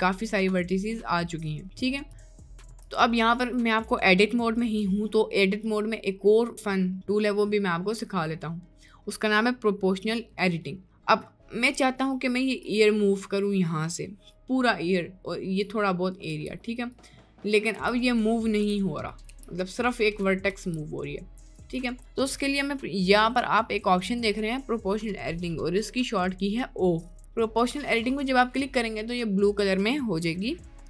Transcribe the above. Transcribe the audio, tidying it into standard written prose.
काफ़ी सारी वर्टिसेस आ चुकी हैं। ठीक है, तो अब यहाँ पर मैं आपको एडिट मोड में ही हूँ, तो एडिट मोड में एक और फन टूल है, वो भी मैं आपको सिखा लेता हूँ। उसका नाम है प्रोपोर्शनल एडिटिंग। अब मैं चाहता हूँ कि मैं ये ईयर मूव करूँ यहाँ से, पूरा ईयर और ये थोड़ा बहुत एरिया। ठीक है, लेकिन अब ये मूव नहीं हो रहा, मतलब सिर्फ एक वर्टेक्स मूव हो रही है। ठीक है, तो उसके लिए मैं यहाँ पर आप एक ऑप्शन देख रहे हैं प्रोपोर्शनल एडिटिंग, और इसकी शॉर्ट की है ओ। प्रोपोर्शनल एडिटिंग में जब आप क्लिक करेंगे तो ये ब्लू कलर में हो जाएगी